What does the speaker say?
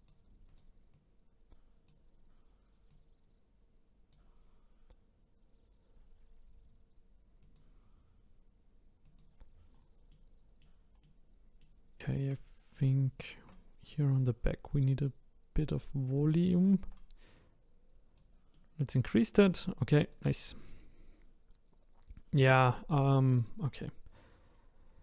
Okay, I think here on the back we need a bit of volume. Let's increase that. Okay, nice. Yeah, okay.